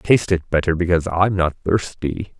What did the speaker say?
taste it better because I'm not thirsty.